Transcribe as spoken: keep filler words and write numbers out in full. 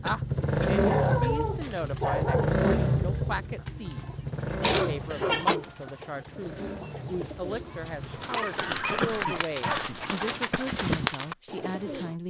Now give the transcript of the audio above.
Ah, pleased to notify that no quack at sea. In favor of the monks of the Chartreuse, whose elixir has power to fill the way. As if reproaching herself, she added kindly.